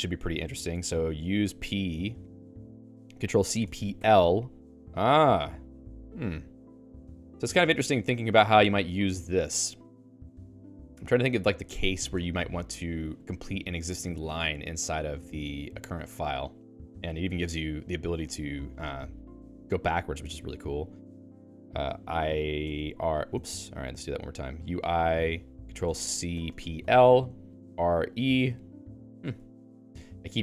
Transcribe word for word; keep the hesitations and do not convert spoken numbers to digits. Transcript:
should be pretty interesting. So use P, control C P L. Ah, hmm. So it's kind of interesting thinking about how you might use this. I'm trying to think of like the case where you might want to complete an existing line inside of the a current file. And it even gives you the ability to uh, go backwards, which is really cool. Uh, I R, whoops, all right, let's do that one more time. U I, control C P L, R E. Hmm. I keep